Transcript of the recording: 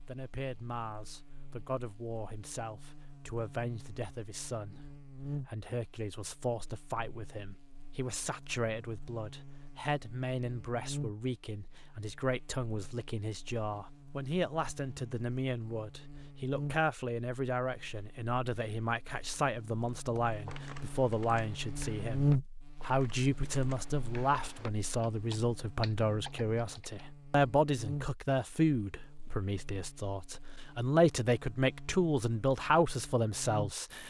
Then appeared Mars, the god of war himself, to avenge the death of his son, and Hercules was forced to fight with him. He was saturated with blood. Head, mane and breast were reeking, and his great tongue was licking his jaw. When he at last entered the Nemean wood, he looked carefully in every direction in order that he might catch sight of the monster lion before the lion should see him. How Jupiter must have laughed when he saw the result of Pandora's curiosity. Their bodies and cook their food, Prometheus thought, and later they could make tools and build houses for themselves,